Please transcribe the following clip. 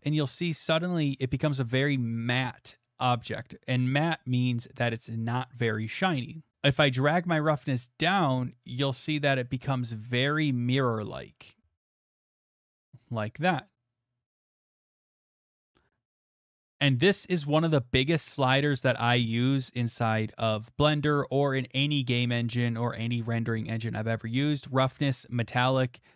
and you'll see suddenly it becomes a very matte object. And matte means that it's not very shiny. If I drag my roughness down, you'll see that it becomes very mirror-like. Like that. And this is one of the biggest sliders that I use inside of Blender or in any game engine or any rendering engine I've ever used. Roughness, metallic,